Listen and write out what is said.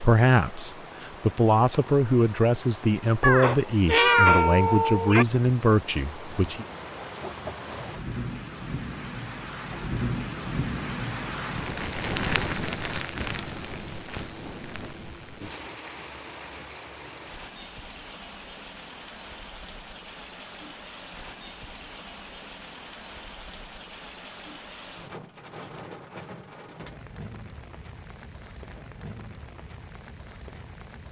Perhaps the philosopher who addresses the Emperor of the East in the language of reason and virtue, which he